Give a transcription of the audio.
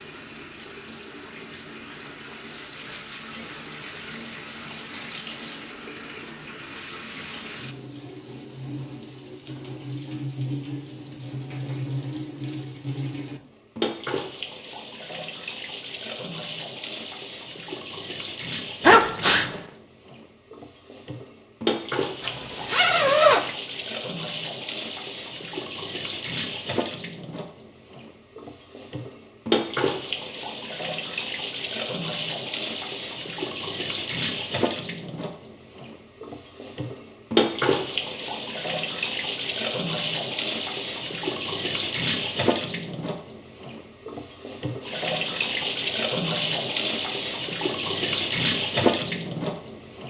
(no speech)